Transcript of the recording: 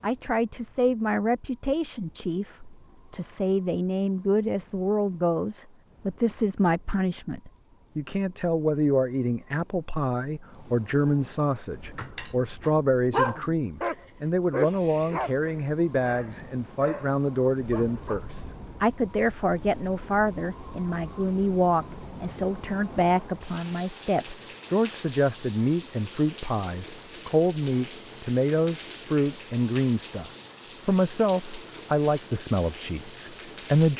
I tried to save my reputation, Chief, to save a name good as the world goes, but this is my punishment. You can't tell whether you are eating apple pie or German sausage or strawberries and cream, and they would run along carrying heavy bags and fight round the door to get in first. I could therefore get no farther in my gloomy walk, and so turned back upon my steps. George suggested meat and fruit pies, cold meat, tomatoes, fruit, and green stuff. For myself, I liked the smell of cheese, and the